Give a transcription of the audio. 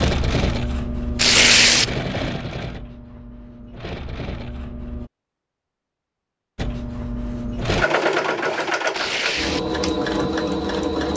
(no speech)